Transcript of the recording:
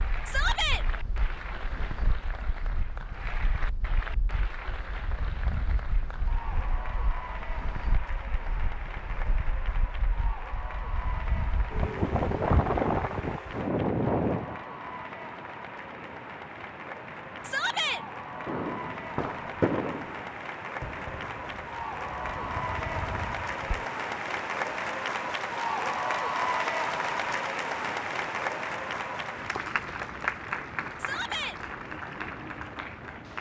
Stop it! Stop it!